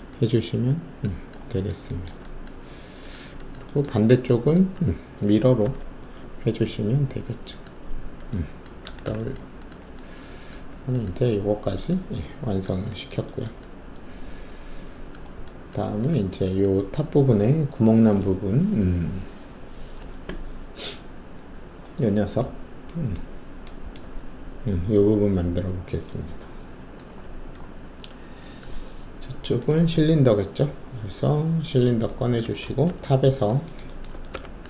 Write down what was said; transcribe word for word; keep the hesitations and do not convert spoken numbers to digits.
해주시면 음, 되겠습니다. 그리고 반대쪽은 음, 미러로 해주시면 되겠죠. 음, 그럼 이제 이거까지 예, 완성을 시켰고요. 다음에 이제 요 탑 부분에 구멍난 부분, 음, 요 녀석, 음, 음, 요 부분 만들어 보겠습니다. 저쪽은 실린더겠죠? 그래서 실린더 꺼내 주시고 탑에서